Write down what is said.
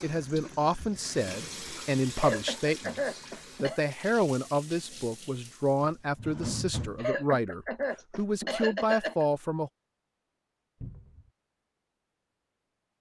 It has been often said, and in published statements, that the heroine of this book was drawn after the sister of the writer, who was killed by a fall from a